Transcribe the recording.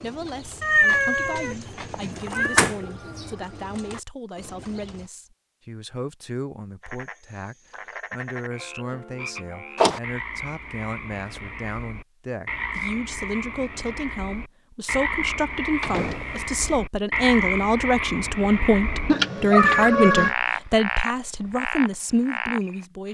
Nevertheless, on account of thy youth, I give thee this warning, so that thou mayest hold thyself in readiness. She was hove to on the port tack, under a storm staysail, and her top-gallant masts were down on deck. The huge cylindrical tilting helm was so constructed in front as to slope at an angle in all directions to one point. During the hard winter that had passed had roughened the smooth bloom of his boyish